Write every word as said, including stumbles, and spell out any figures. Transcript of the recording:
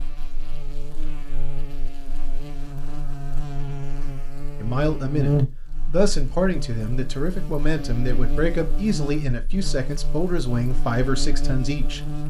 A mile a minute, thus imparting to them the terrific momentum that would break up easily in a few seconds boulders weighing five or six tons each.